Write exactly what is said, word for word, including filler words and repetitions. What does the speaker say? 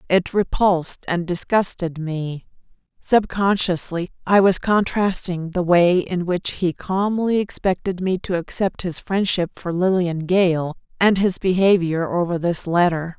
It repulsed and disgusted me. Subconsciously, I was contrasting the way in which he calmly expected me to accept his friendship for Lillian Gale and his behavior over this letter.